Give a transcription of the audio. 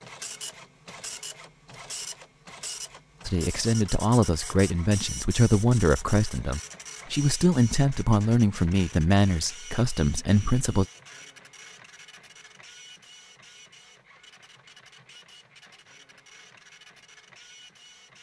Extended to all of those great inventions which are the wonder of Christendom. She was still intent upon learning from me the manners, customs, and principles